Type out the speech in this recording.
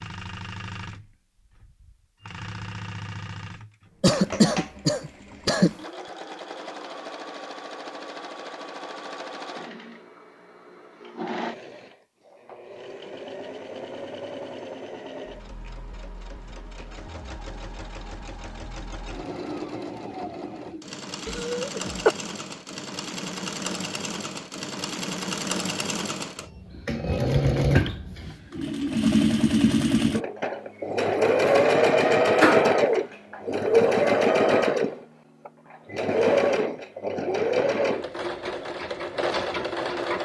(no speech)